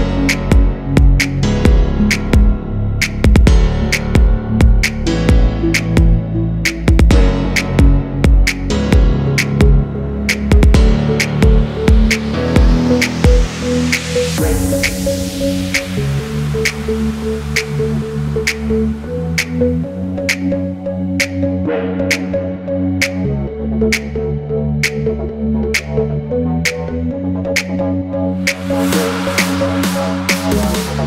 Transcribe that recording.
(no speech)